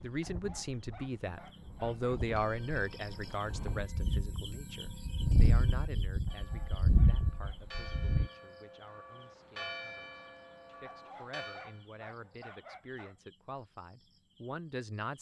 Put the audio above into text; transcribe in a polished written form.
The reason would seem to be that, although they are inert as regards the rest of physical nature, they are not inert as regards that part of physical nature which our own scale covers. Fixed forever in whatever bit of experience it qualified, one does not